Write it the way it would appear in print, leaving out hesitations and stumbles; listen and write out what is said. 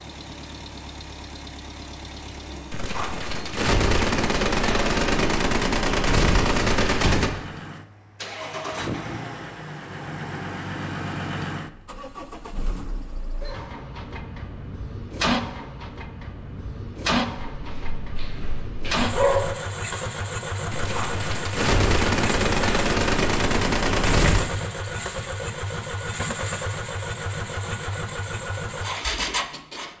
(no speech)